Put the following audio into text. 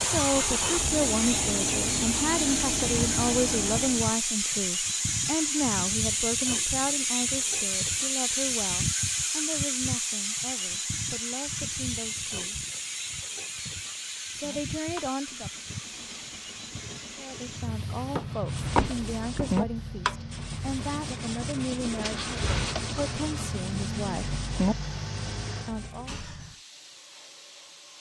So, Petruchio won his wager, and had in Cassidian always a loving wife and true. And now he had broken his proud and idle spirit to love her well, and there was nothing, ever, but love between those two. So they journeyed on to Dublin, where they found all folk taking Bianca's wedding feast, and that of another newly married couple, Hortensio and his wife. Found all